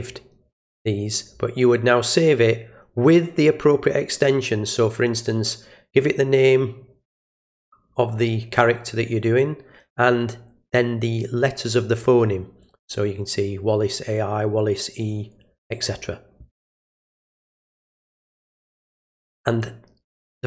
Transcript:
these, but you would now save it with the appropriate extensions. So for instance, give it the name of the character that you're doing and then the letters of the phoneme. So you can see Wallace AI, Wallace E, etc. And the